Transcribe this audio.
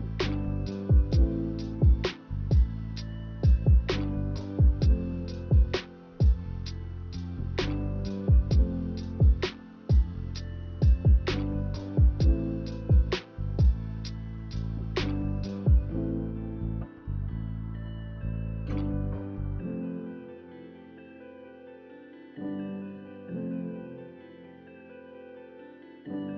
(no speech)